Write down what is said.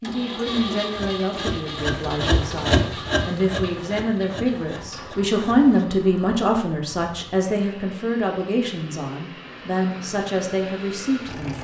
Indeed, women generally love to be brutalized inside, and if we examine their favourites, we shall find them to be much oftener such as they have conferred obligations on than such as they have received them from.